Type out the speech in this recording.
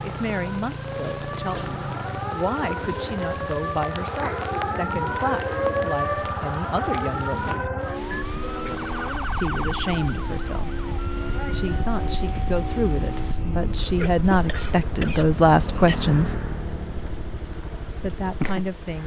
If Mary must go to Cheltenham, why could she not go by herself, second class, like any other young woman? She was ashamed of herself. She thought she could go through with it, but she had not expected those last questions. But that kind of thing